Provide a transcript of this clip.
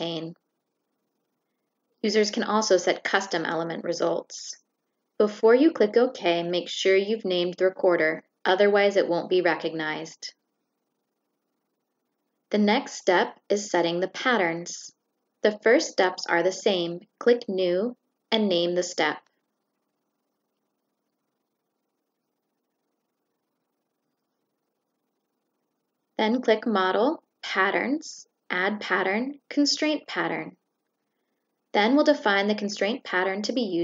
pane. Users can also set custom element results. Before you click OK, make sure you've named the recorder, otherwise it won't be recognized. The next step is setting the patterns. The first steps are the same. Click New and name the step. Then click Model, Patterns, Add Pattern, Constraint Pattern. Then we'll define the constraint pattern to be used